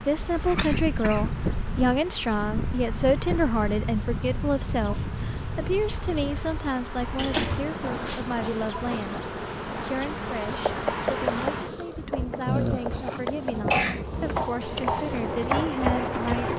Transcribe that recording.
This simple country girl, young and strong, yet so tender hearted and forgetful of self, appears to me sometimes like one of the clear brooks of my beloved land, pure and fresh, slipping noiselessly between flowered banks of forget me nots. Of course considered that he had right